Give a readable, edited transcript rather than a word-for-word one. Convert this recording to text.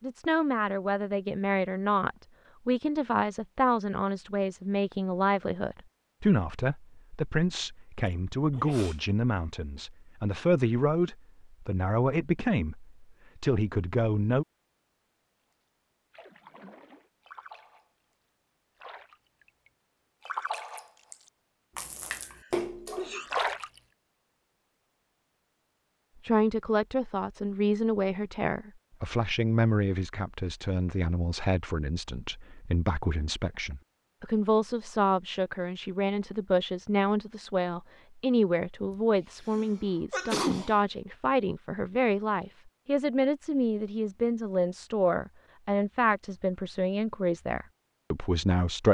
But it's no matter whether they get married or not. We can devise 1,000 honest ways of making a livelihood." Soon after, the Prince came to a gorge in the mountains, and the further he rode, the narrower it became, till he could go no. Trying to collect her thoughts and reason away her terror. A flashing memory of his captors turned the animal's head for an instant, in backward inspection. A convulsive sob shook her, and she ran into the bushes, now into the swale, anywhere to avoid the swarming bees, ducking, dodging, fighting for her very life. He has admitted to me that he has been to Lynn's store, and in fact has been pursuing inquiries there. Hope was now stretched